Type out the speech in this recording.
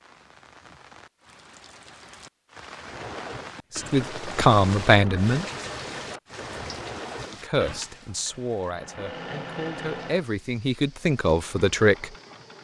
With calm abandonment, cursed and swore at her and called her everything he could think of for the trick.